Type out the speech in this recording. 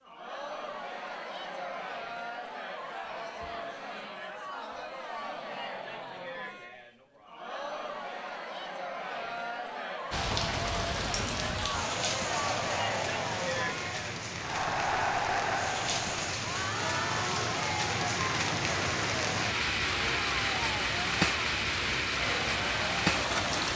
(no speech)